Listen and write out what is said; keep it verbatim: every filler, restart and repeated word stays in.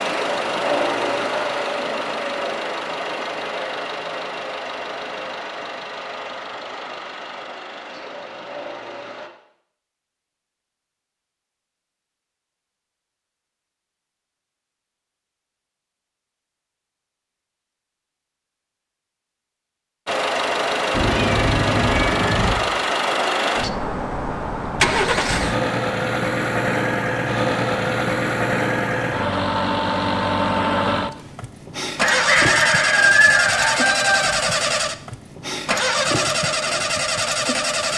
(no speech)